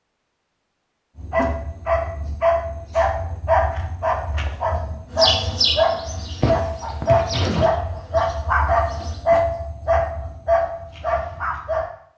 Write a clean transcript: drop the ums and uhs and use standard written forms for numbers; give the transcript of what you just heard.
(no speech)